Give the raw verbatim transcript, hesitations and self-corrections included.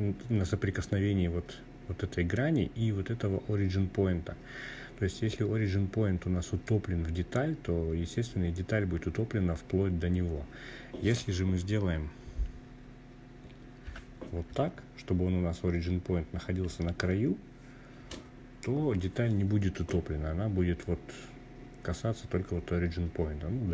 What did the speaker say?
на соприкосновении вот, вот этой грани и вот этого origin point. То есть если origin point у нас утоплен в деталь, то, естественно, и деталь будет утоплена вплоть до него. Если же мы сделаем вот так, чтобы он у нас origin point находился на краю, то деталь не будет утоплена, она будет вот касаться только вот origin point. Ну,